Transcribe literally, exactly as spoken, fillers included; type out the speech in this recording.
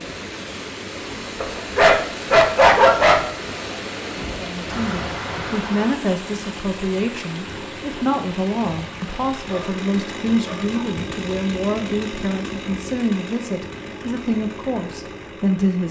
With manifest disappropriation, if not with a law, impossible for the most finished breeding to wear more of the appearance of considering the visit as a thing of course, than did his